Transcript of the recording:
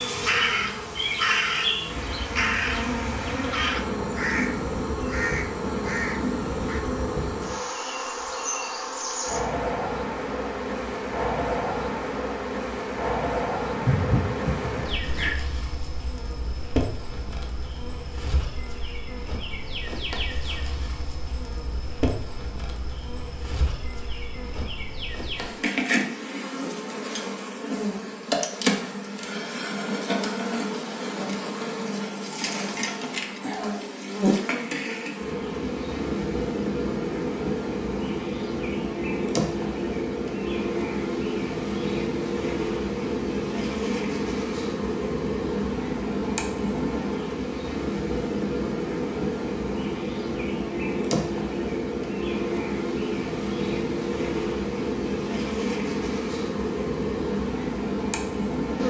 (no speech)